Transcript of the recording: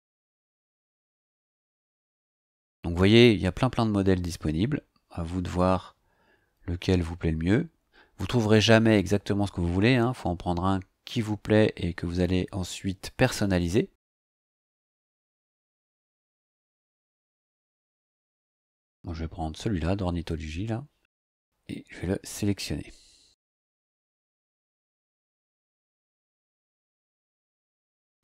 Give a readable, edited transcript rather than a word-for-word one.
Donc vous voyez, il y a plein de modèles disponibles. À vous de voir lequel vous plaît le mieux. Vous ne trouverez jamais exactement ce que vous voulez. Il faut en prendre un qui vous plaît et que vous allez ensuite personnaliser. Moi, je vais prendre celui-là d'ornithologie là et je vais le sélectionner.